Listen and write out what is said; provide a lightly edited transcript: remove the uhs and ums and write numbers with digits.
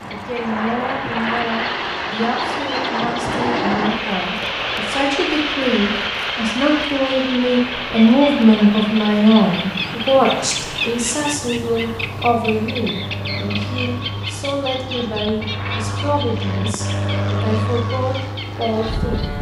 and get more and more the absolute master in my head. Such a decree has not given me a movement of my own. He watched incessantly over me, and he so led me by his providence that I forgot all things.